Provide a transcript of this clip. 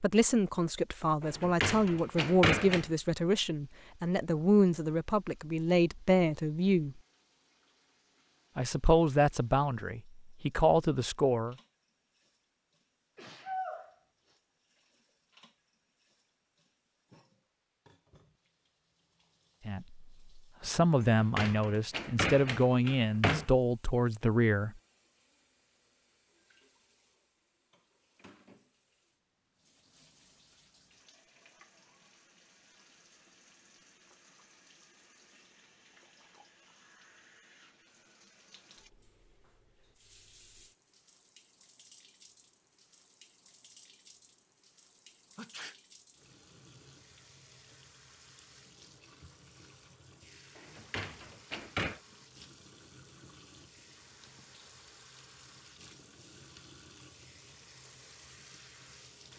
But listen, conscript fathers, while I tell you what reward is given to this rhetorician, and let the wounds of the Republic be laid bare to view. I suppose that's a boundary. He called to the scorer. And some of them, I noticed, instead of going in, stole towards the rear.